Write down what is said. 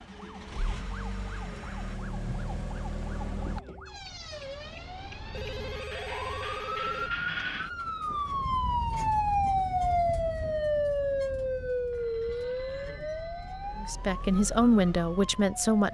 Back in his own window, which meant so much